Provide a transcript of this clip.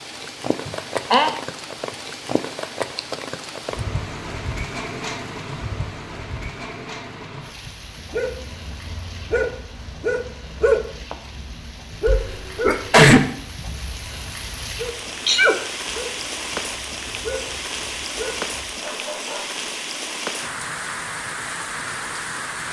(no speech)